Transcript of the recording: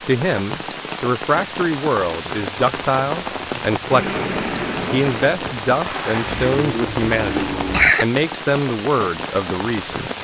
To him, the refractory world is ductile and flexible. He invests dust and stones with humanity, and makes them the words of the reason.